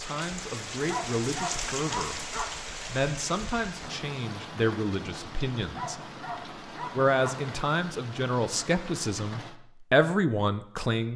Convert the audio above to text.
Times of great religious fervor, men sometimes change their religious opinions, whereas in times of general skepticism, everyone clings